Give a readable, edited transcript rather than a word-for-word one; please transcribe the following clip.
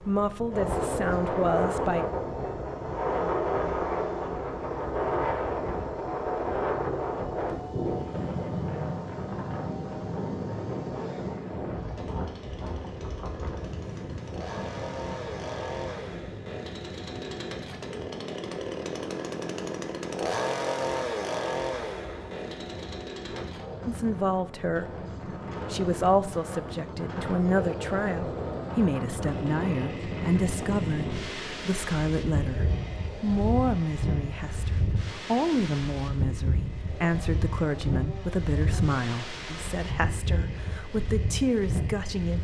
Muffled as the sound was by involved her, she was also subjected to another trial. He made a step nigher and discovered the scarlet letter. More misery, Hester. Only the more misery, answered the clergyman with a bitter smile. Said Hester, with the tears gushing into